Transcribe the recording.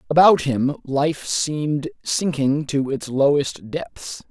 About him, life seemed sinking to its lowest depths.